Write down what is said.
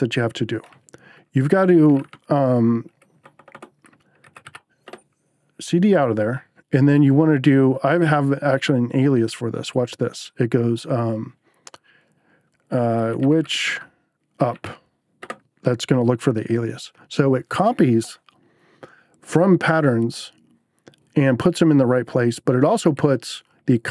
that you have to do. You've got to CD out of there, and then you want to do, I have actually an alias for this. Watch this. It goes, which up. That's going to look for the alias. So it copies from patterns and puts them in the right place, but it also puts the